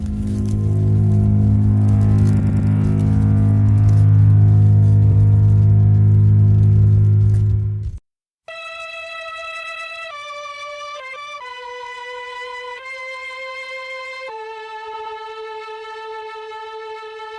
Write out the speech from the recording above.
(no speech)